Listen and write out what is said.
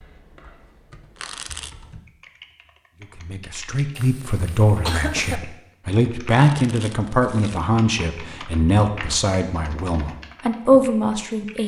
You can make a straight leap for the door in that ship. I leaped back into the compartment of the Han ship and knelt beside my Wilma. An overmastering